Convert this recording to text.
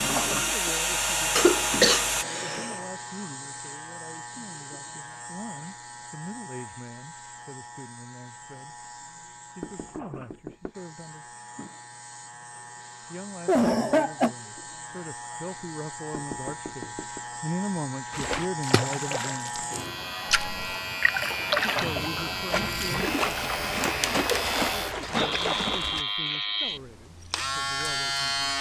The middle-aged man, said a student in Lang's bed. She said, "No, master, she served under..." The young lad heard a stealthy rustle on the dark stairs, and in a moment she appeared in the light of a lamp. She accelerated.